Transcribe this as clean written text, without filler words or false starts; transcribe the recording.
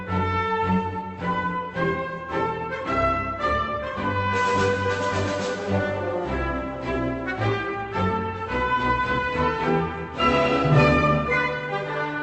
(no speech)